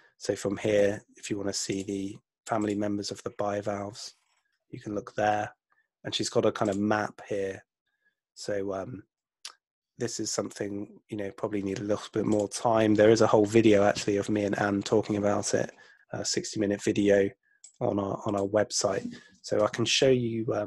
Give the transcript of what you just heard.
So from here, if you want to see the family members of the bivalves, you can look there. And she's got a kind of map here. So this is something, you know, probably need a little bit more time. There is a whole video actually of me and Anne talking about it, a 60-minute video on our website. So I can show you